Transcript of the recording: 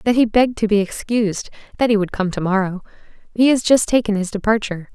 that he begged to be excused, that he would come tomorrow. He has just taken his departure.